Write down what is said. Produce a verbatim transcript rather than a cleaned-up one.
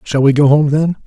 Shall we go home then?